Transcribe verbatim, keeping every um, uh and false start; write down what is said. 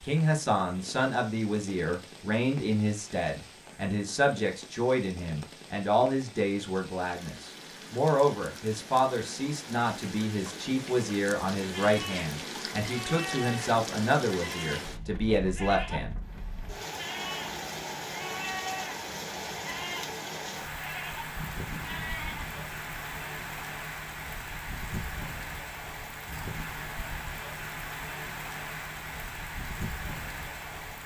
King Hassan, son of the Wazir, reigned in his stead, and his subjects joyed in him, and all his days were gladness. Moreover, his father ceased not to be his chief Wazir on his right hand, and he took to himself another Wazir to be at his left hand.